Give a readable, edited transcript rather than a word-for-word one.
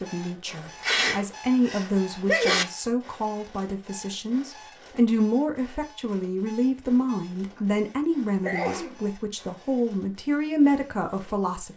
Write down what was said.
of nature as any of those which are so called by the physicians, and do more effectually relieve the mind than any remedies with which the whole materia medica of philosophy